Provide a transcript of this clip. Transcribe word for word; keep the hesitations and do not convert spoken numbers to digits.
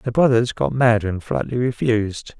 The brothers got mad and flatly refused.